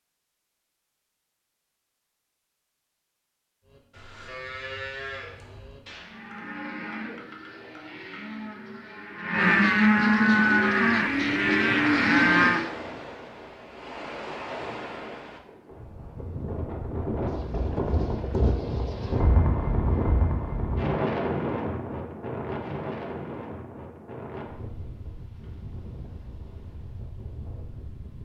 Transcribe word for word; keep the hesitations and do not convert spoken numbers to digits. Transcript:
(no speech)